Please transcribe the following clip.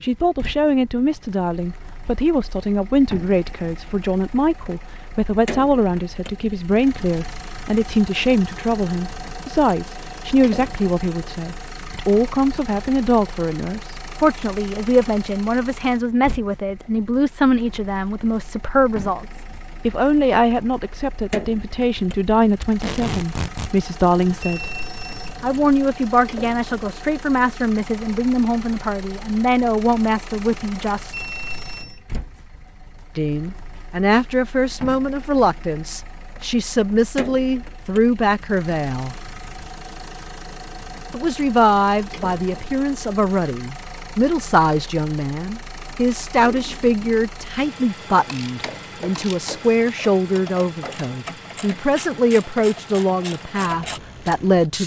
She thought of showing it to Mr. Darling, but he was totting up winter greatcoats for John and Michael, with a wet towel around his head to keep his brain clear, and it seemed a shame to trouble him. Besides, she knew exactly what he would say. It all comes of having a dog for a nurse. Fortunately, as we have mentioned, one of his hands was messy with it, and he blew some on each of them with the most superb results. If only I had not accepted that invitation to dine at 27, Mrs. Darling said. I warn you, if you bark again, I shall go straight for Master and Mrs. and bring them home from the party, and then, oh, won't Master whip you just. And after a first moment of reluctance, she submissively threw back her veil. It was revived by the appearance of a ruddy, middle-sized young man, his stoutish figure tightly buttoned into a square-shouldered overcoat, who presently approached along the path that led to